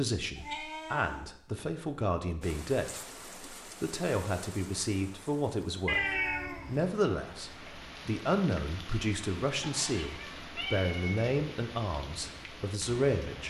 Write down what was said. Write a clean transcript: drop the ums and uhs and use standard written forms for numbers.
position, and the faithful guardian being dead, the tale had to be received for what it was worth. Nevertheless, the unknown produced a Russian seal bearing the name and arms of the Tsarevich,